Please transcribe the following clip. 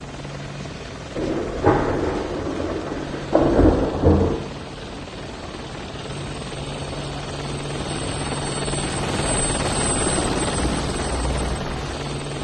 (no speech)